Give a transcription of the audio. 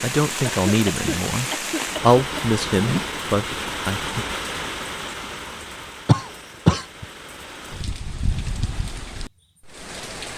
I don't think I'll need him anymore. I'll miss him, but